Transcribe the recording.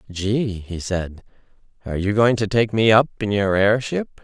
"Gee," he said, "are you going to take me up in your airship?"